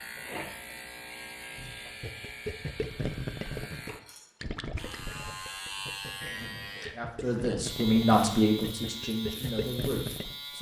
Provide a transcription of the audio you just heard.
After this, we may not be able to exchange another word.